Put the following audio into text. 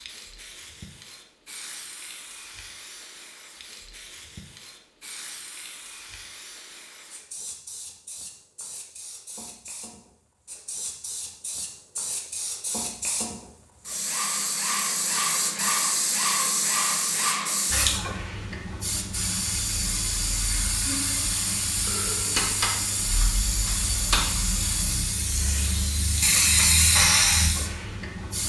(no speech)